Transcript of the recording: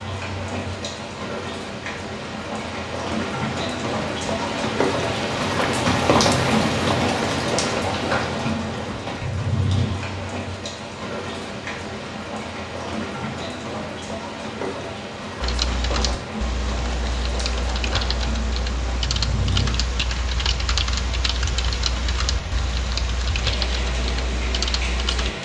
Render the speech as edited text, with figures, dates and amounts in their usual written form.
(no speech)